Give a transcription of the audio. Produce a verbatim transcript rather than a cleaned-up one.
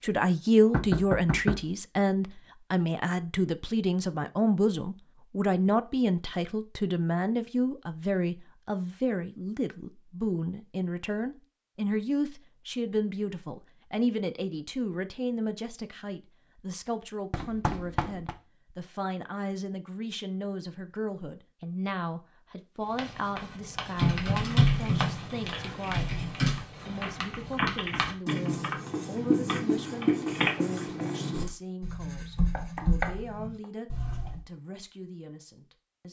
should I yield to your entreaties, and, I may add, to the pleadings of my own bosom, would I not be entitled to demand of you a very, a very little boon in return?" In her youth she had been beautiful, and even at eighty-two retained the majestic height, the sculptural contour of head, the fine eyes and the Grecian nose of her girlhood, and now had fallen out of the sky one more precious thing to guard, the most beautiful face in the world. All of us Englishmen were pledged to the same cause, to obey our leader and to rescue the innocent.